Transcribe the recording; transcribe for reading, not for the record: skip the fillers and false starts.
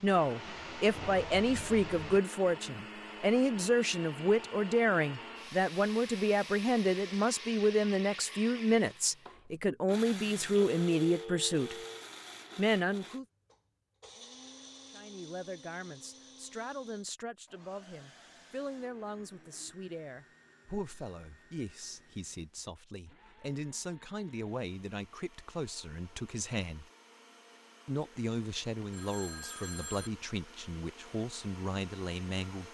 No, if by any freak of good fortune, any exertion of wit or daring, that one were to be apprehended, it must be within the next few minutes. It could only be through immediate pursuit. Men uncouth, shiny leather garments straddled and stretched above him, filling their lungs with the sweet air. Poor fellow, yes, he said softly, and in so kindly a way that I crept closer and took his hand. Not the overshadowing laurels from the bloody trench in which horse and rider lay mangled